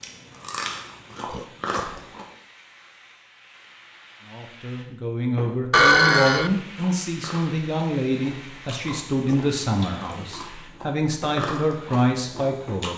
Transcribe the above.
After going over to Llangollen and seizing the young lady as she stood in the summer house, having stifled her cries by cold,